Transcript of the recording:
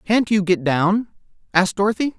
"Can't you get down?" asked Dorothy.